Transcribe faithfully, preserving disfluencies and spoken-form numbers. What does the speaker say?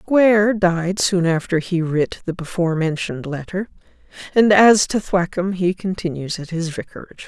Gwere died soon after he writ the before-mentioned letter, and as to Thwackum, he continues at his vicarage.